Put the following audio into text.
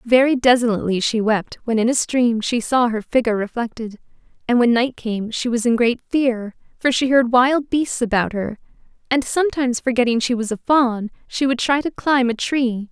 Very desolately she wept when in a stream she saw her figure reflected, and when night came she was in great fear, for she heard wild beasts about her, and sometimes forgetting she was a fawn, she would try to climb a tree,